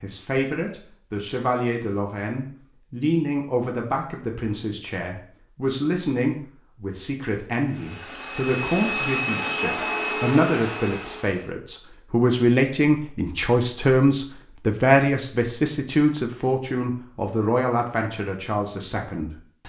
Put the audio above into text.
his favourite, the Chevalier de Lorraine, leaning over the back of the Prince's chair, was listening, with secret envy, to the Contes de Guiche, another of Philip's favourites, who was relating in choice terms the various vicissitudes of fortune of the royal adventurer Charles II.